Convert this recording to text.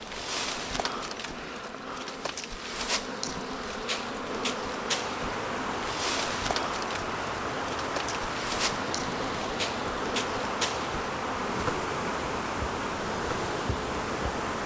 (no speech)